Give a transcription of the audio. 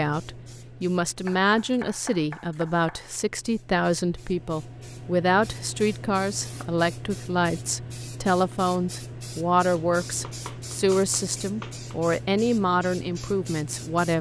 out, you must imagine a city of about 60,000 people, without streetcars, electric lights, telephones, waterworks, sewer system, or any modern improvements whatever.